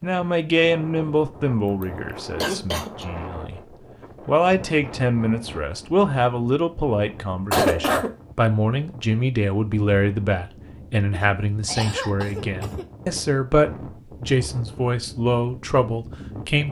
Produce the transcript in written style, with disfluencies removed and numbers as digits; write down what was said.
Now my gay and nimble thimble rigger, said Smith genially. While I take 10 minutes rest, we'll have a little polite conversation. By morning, Jimmy Dale would be Larry the Bat, and inhabiting the sanctuary again. Yes, sir, but... Jason's voice, low, troubled, came